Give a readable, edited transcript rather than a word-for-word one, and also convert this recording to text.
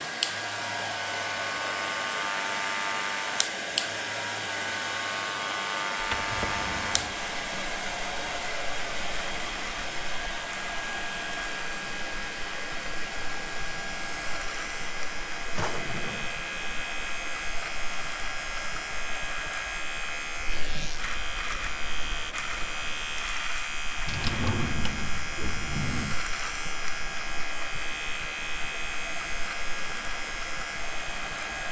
(no speech)